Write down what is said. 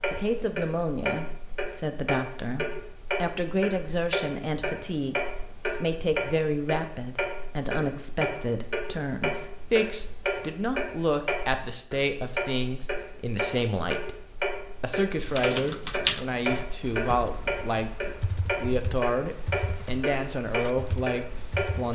"A case of pneumonia," said the doctor, "after great exertion and fatigue, may take very rapid and unexpected turns." Biggs did not look at the state of things in the same light. A circus rider, when I used to vault like leotard and dance on a rope like